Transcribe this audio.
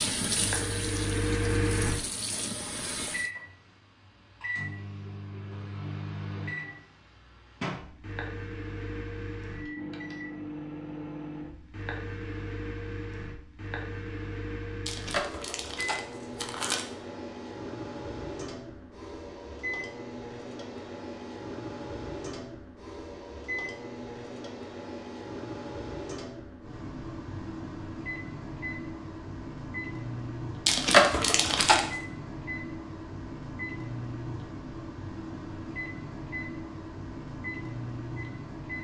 (no speech)